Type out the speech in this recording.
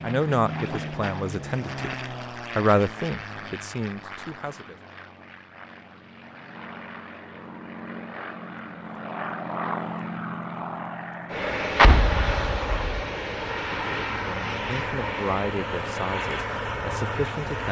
I know not if his plan was attended to. I rather think it seemed too hazardous. Infinite variety of their sizes, a sufficient account